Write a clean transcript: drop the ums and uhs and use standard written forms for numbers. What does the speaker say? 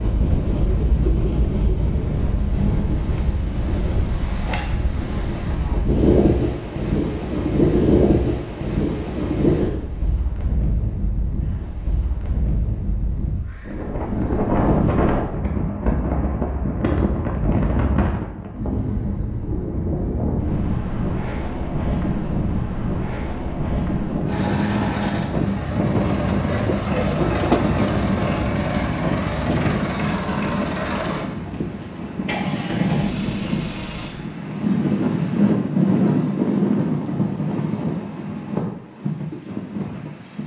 (no speech)